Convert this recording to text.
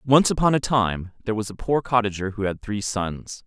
Once upon a time, there was a poor cottager who had 3 sons.